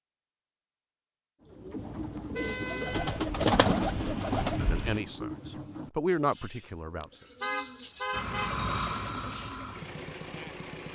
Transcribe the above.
than any size, but we are not particular about it.